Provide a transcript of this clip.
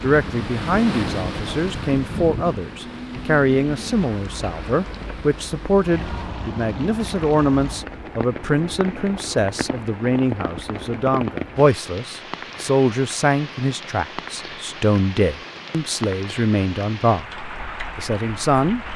Directly behind these officers came 4 others, carrying a similar salver, which supported the magnificent ornaments of a prince and princess of the reigning house of Zodanga. Voiceless, the soldier sank in his tracks, stone dead, and slaves remained on guard. The setting sun